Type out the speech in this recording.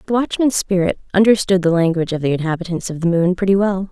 The Watchman's spirit understood the language of the inhabitants of the moon pretty well.